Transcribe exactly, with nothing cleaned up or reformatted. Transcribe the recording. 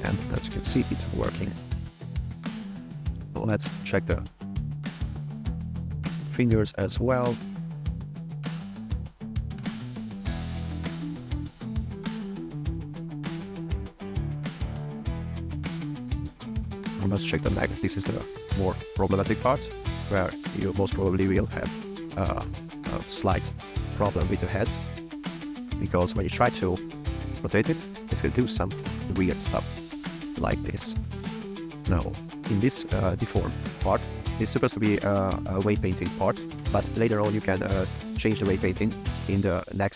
And as you can see, it's working. So let's check the fingers as well. And let's check the neck. This is the more problematic part, where you most probably will have uh, a slight problem with the head, because when you try to rotate it, it will do some weird stuff like this. Now, in this uh, deformed part, it's supposed to be uh, a weight painting part, but later on you can uh, change the weight painting in the next